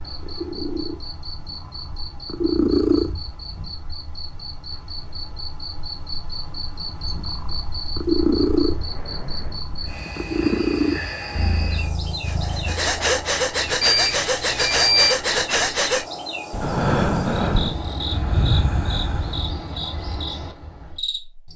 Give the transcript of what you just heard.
(no speech)